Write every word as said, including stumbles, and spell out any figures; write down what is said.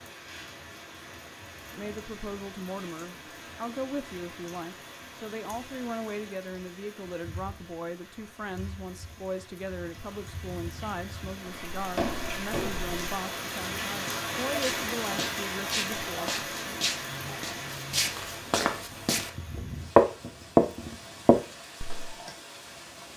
made the proposal to Mortimer. I'll go with you if you like. So they all three went away together in the vehicle that had brought the boy. The two friends, once boys together at a public school inside, smoking a cigar, a messenger on the box beside the car. The boy lifted the latch to the lift of the door.